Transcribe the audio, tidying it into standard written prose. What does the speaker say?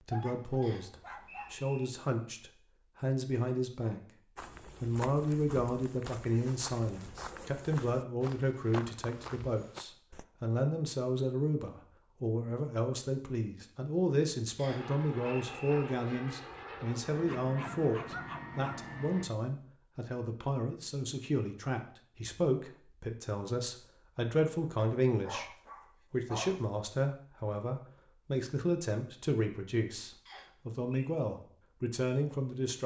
Then Brad paused, shoulders hunched, hands behind his back, and mildly regarded the buccaneer in silence. Captain Blood ordered her crew to take to the boats and land themselves at Aruba or wherever else they pleased. And all this in spite of Don Miguel's 4 galleons and his heavily armed fort that, at one time, had held the pirates so securely trapped. He spoke, Pitt tells us, a dreadful kind of English, which the shipmaster, however, makes little attempt to reproduce, of Don Miguel returning from the destruction